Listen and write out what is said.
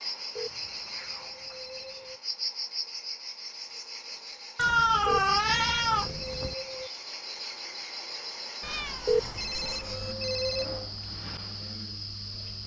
(no speech)